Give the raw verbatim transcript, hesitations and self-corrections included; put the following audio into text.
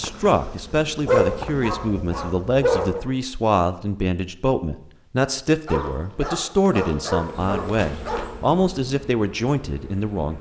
Struck especially by the curious movements of the legs of the three swathed and bandaged boatmen. Not stiff they were, but distorted in some odd way, almost as if they were jointed in the wrong